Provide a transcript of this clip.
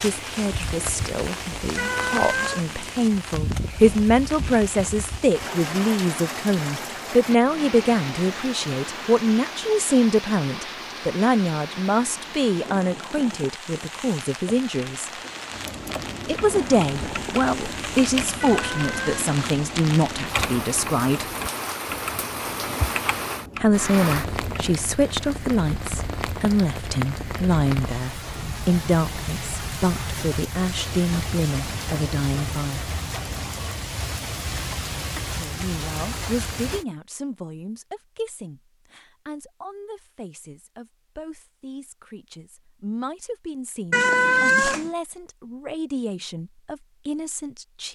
His head was still heavy, hot and painful, his mental processes thick with leaves of coma, but now he began to appreciate what naturally seemed apparent, that Lanyard must be unacquainted with the cause of his injuries. It was a day. Well, it is fortunate that some things do not have to be described. Alisona, she switched off the lights and left him lying there, in darkness, but for the ash-dimmed glimmer of a dying fire. Atle, meanwhile, was digging out some volumes of Gissing, and on the faces of both these creatures might have been seen a pleasant radiation of innocent cheer.